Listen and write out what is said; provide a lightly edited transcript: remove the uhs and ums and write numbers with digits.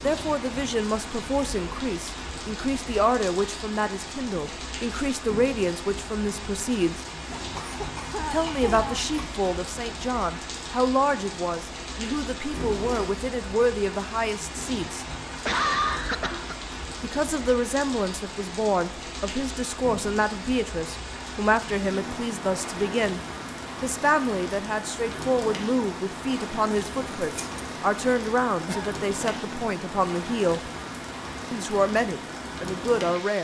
Therefore the vision must perforce increase the ardor which from that is kindled, increase the radiance which from this proceeds. Tell me about the sheepfold of St. John, how large it was, and who the people were within it worthy of the highest seats. Because of the resemblance that was born of his discourse and that of Beatrice, whom after him it pleased thus to begin. His family that had straightforward moved with feet upon his footprints are turned round so that they set the point upon the heel. These who are many, and the good are rare.